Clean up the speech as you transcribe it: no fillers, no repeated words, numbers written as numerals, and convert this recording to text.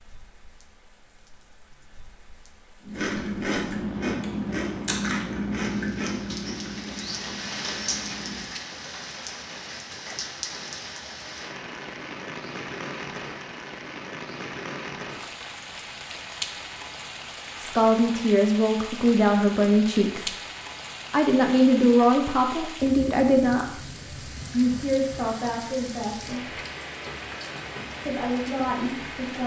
Scalding tears rolled quickly down her burning cheeks. "I did not mean to do wrong, Papa. Indeed, I did not." The tears fell faster and faster. "But I was naughty," she said.